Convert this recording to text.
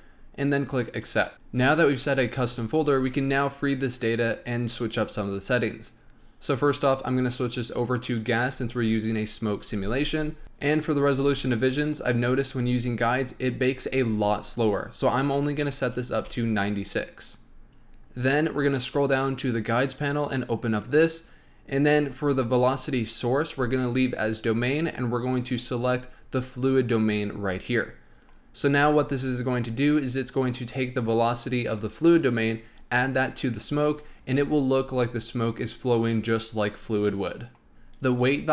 and then click accept. Now that we've set a custom folder, we can now free this data and switch up some of the settings. So first off, I'm going to switch this over to gas since we're using a smoke simulation. And for the resolution of visions, I've noticed when using guides, it bakes a lot slower. So I'm only going to set this up to 96. Then we're going to scroll down to the guides panel and open up this. And then for the velocity source, we're going to leave as domain, and we're going to select the fluid domain right here. So now what this is going to do is it's going to take the velocity of the fluid domain, add that to the smoke, and it will look like the smoke is flowing just like fluid would. The weight